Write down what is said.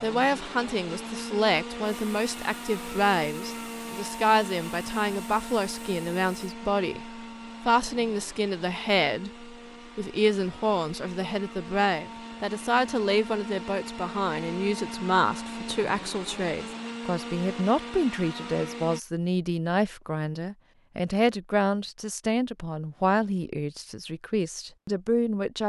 Their way of hunting was to select one of the most active braves and disguise him by tying a buffalo skin around his body, fastening the skin of the head with ears and horns over the head of the brave. They decided to leave one of their boats behind and use its mast for 2 axle trees. Crosby had not been treated as was the needy knife grinder, and had ground to stand upon while he urged his request, a boon which